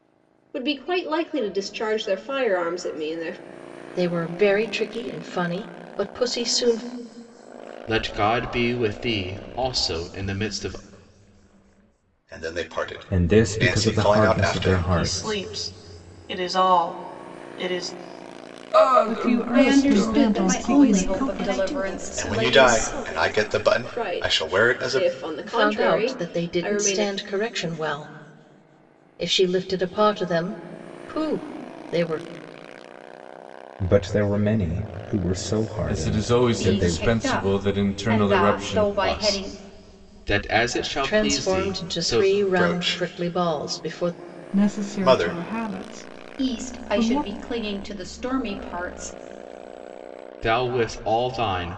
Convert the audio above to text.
would be quite likely to discharge their firearms at me, and they were very tricky and funny, but Pussy soon... Let God be with thee also in the midst of... And then they parted. And this because of the hardness of their hearts. He sleeps. It is all. It is... I understood that my only hope of deliverance. And when you die, and I get the button, I shall wear it as a... If, on the contrary, found out that they didn't stand correction well. If she lifted a paw to them, pooh, they were... But there were many who were so hard. As it is always indispensable that internal eruption plus. That as it shall please thee, transformed into 3 round prickly balls before... Necessary to our habits. East, I should be clinging to the stormy parts. Thou with all thine